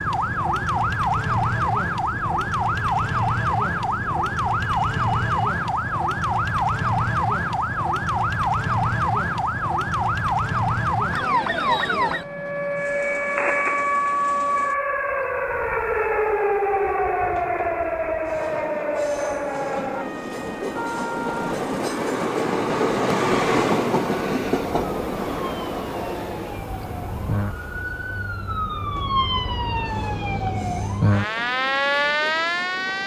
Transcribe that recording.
(no speech)